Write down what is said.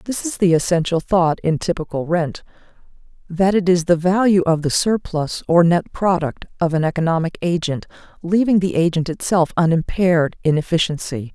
This is the essential thought in typical rent, that it is the value of the surplus or net product of an economic agent, leaving the agent itself unimpaired in efficiency.